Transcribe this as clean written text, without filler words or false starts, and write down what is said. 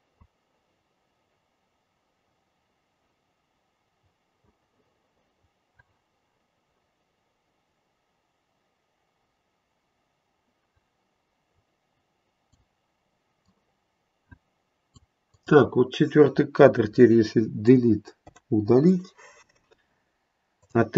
Так, вот 4-й кадр теперь, если delete удалить,